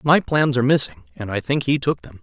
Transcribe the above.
My plans are missing, and I think he took them.